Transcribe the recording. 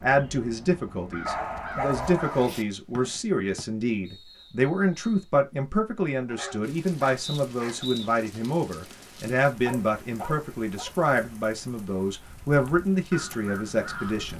add to his difficulties. Those difficulties were serious indeed. They were in truth but imperfectly understood even by some of those who invited him over, and have been but imperfectly described by some of those who have written the history of his expedition.